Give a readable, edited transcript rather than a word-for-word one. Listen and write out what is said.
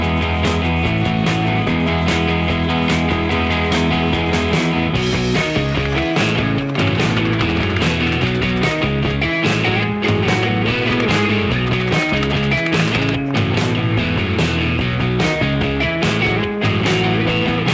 (no speech)